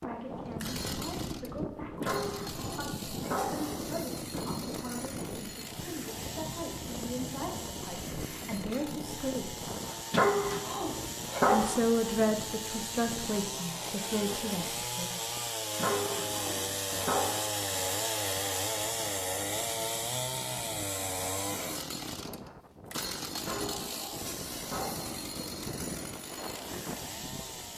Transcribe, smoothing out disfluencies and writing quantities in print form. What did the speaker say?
And so a dread which was just waiting was laid to rest.